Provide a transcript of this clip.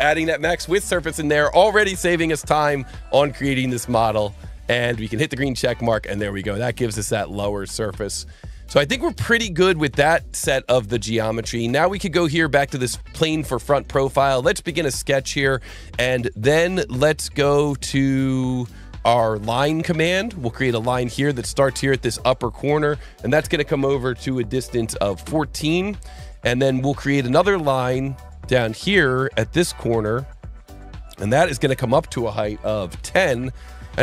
adding that Max with Surface in there, already saving us time on creating this model. And we can hit the green check mark, and there we go. That gives us that lower surface. So I think we're pretty good with that set of the geometry. Now we could go here back to this plane for front profile. Let's begin a sketch here, and then let's go to our line command. We'll create a line here that starts here at this upper corner, and that's going to come over to a distance of 14. And then we'll create another line down here at this corner, and that is going to come up to a height of 10.